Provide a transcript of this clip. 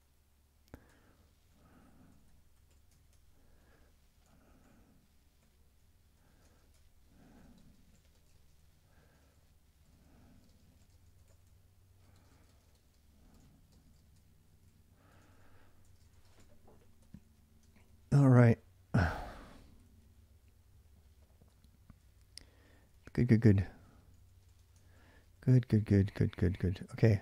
All right. Good. Okay.